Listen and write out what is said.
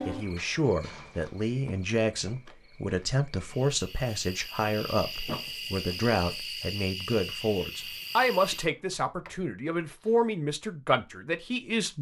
yet he was sure that Lee and Jackson would attempt to force a passage higher up, where the drought had made good fords. I must take this opportunity of informing Mr. Gunter that he is